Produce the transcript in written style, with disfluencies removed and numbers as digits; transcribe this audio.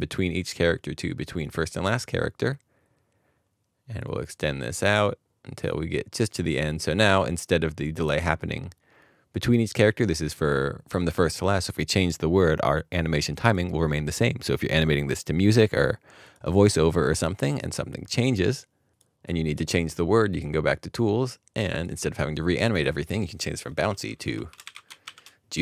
between each character too, between first and last character. And we'll extend this out until we get just to the end. So now, instead of the delay happening between each character, this is from the first to last. So if we change the word, our animation timing will remain the same. So if you're animating this to music or a voiceover or something, and something changes, and you need to change the word, you can go back to Tools, and instead of having to reanimate everything, you can change from bouncy to